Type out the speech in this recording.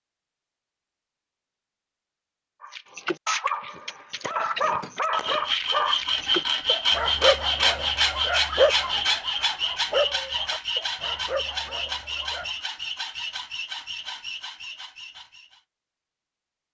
(no speech)